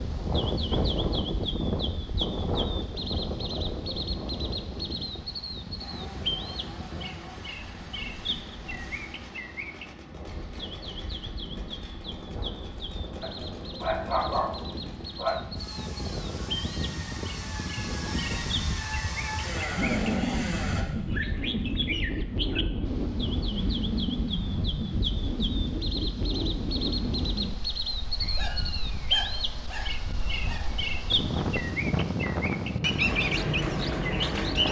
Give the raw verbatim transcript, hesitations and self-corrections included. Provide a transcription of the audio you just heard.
(no speech)